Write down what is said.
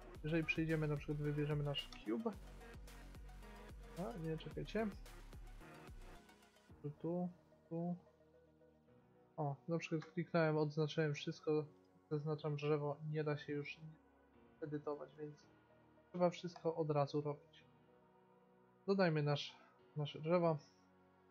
Jeżeli przyjdziemy, na przykład wybierzemy nasz cube. A, nie, czekajcie. Tu. O, na przykład kliknąłem, odznaczyłem wszystko, zaznaczam drzewo, nie da się już edytować, więc trzeba wszystko od razu robić. Dodajmy nasze drzewo.